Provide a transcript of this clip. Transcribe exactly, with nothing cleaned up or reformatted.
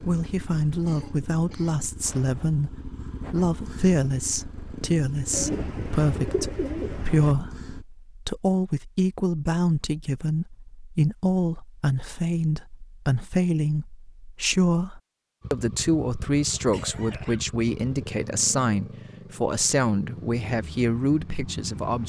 Will he find love without lust's leaven? Love fearless, tearless, perfect, pure, to all with equal bounty given, in all unfeigned, unfailing, sure. Of the two or three strokes with which we indicate a sign for a sound, we have here rude pictures of objects